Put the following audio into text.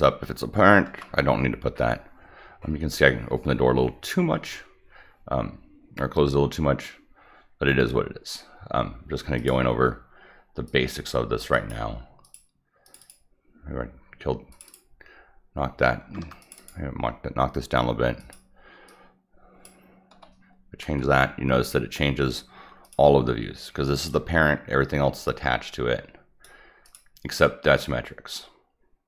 up if it's apparent. I don't need to put that. You can see I can open the door a little too much, or close it a little too much, but it is what it is. Just kind of going over the basics of this right now. Knock this down a little bit. I change that. You notice that it changes all of the views because this is the parent. Everything else is attached to it, except Disometrics.